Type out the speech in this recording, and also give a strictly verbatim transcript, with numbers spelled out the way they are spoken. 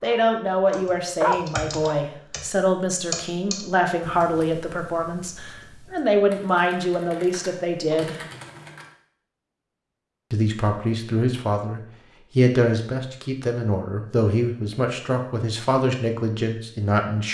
They don't know what you are saying, my boy, said old Mister King, laughing heartily at the performance. And they wouldn't mind you in the least if they did. To these properties, through his father, he had done his best to keep them in order, though he was much struck with his father's negligence in not ensuring